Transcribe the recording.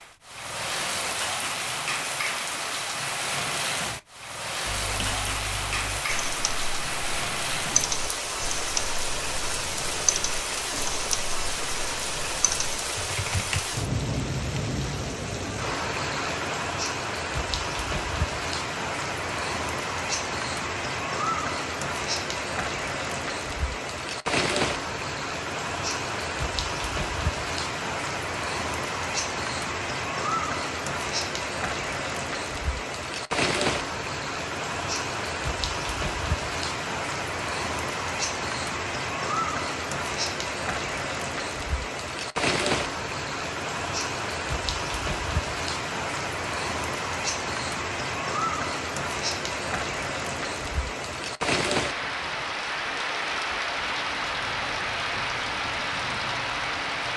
(no speech)